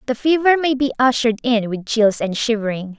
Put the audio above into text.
The fever may be ushered in with chills and shivering.